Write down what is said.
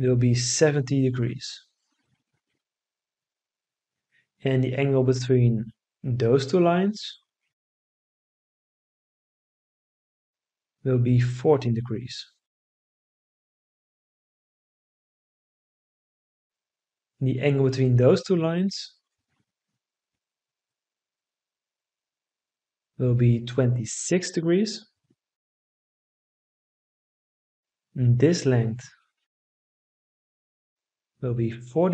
will be 70 degrees. And the angle between those two lines will be 14 degrees. The angle between those two lines will be 26 degrees. And this length will be 40